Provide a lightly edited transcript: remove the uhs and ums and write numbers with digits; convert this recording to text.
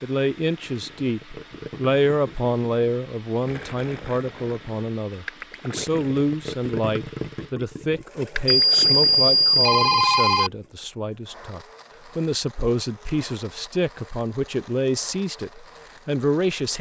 It lay inches deep, layer upon layer of one tiny particle upon another, and so loose and light that a thick, opaque, smoke-like column ascended at the slightest touch. When the supposed pieces of stick upon which it lay seized it, and voracious